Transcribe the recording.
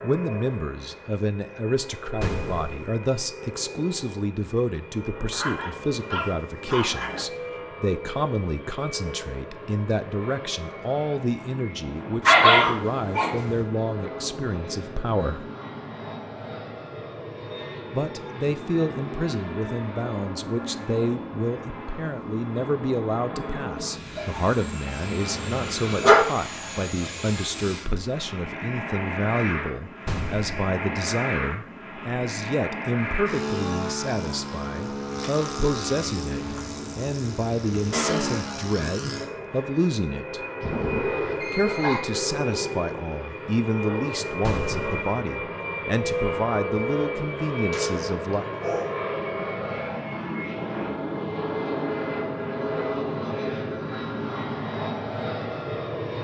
When the members of an aristocratic body are thus exclusively devoted to the pursuit of physical gratifications, they commonly concentrate in that direction all the energy which they derive from their long experience of power. But they feel imprisoned within bounds which they will apparently never be allowed to pass. The heart of man is not so much caught by the undisturbed possession of anything valuable as by the desire, as yet imperfectly satisfied, of possessing it, and by the incessant dread of losing it. Carefully to satisfy all, even the least wants of the body, and to provide the little conveniences of life.